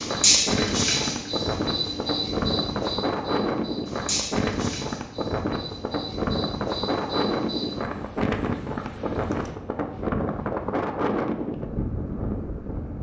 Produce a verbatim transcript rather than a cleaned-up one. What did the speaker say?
(no speech)